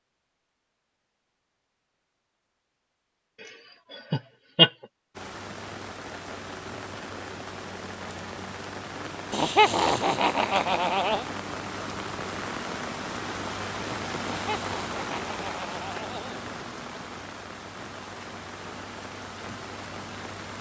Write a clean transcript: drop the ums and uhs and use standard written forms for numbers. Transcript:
(no speech)